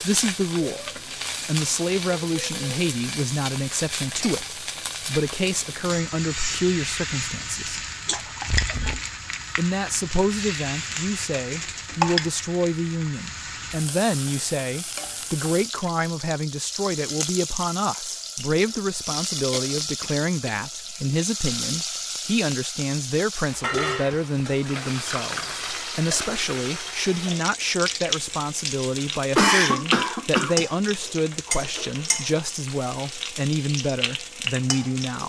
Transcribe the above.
This is the rule, and the slave revolution in Haiti was not an exception to it, but a case occurring under peculiar circumstances. In that supposed event, you say, you will destroy the Union, and then you say, the great crime of having destroyed it will be upon us. Brave the responsibility of declaring that, in his opinion, he understands their principles better than they did themselves. And especially, should he not shirk that responsibility by asserting that they understood the question just as well and even better than we do now.